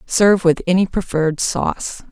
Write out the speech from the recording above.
Serve with any preferred sauce.